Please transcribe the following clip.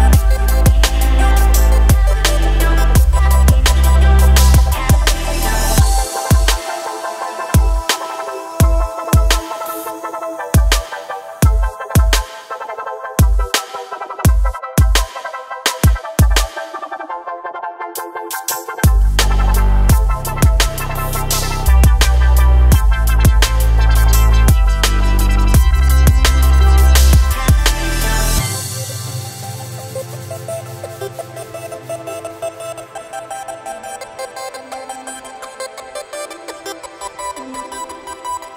(no speech)